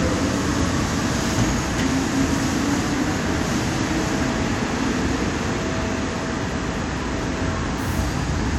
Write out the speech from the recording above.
(no speech)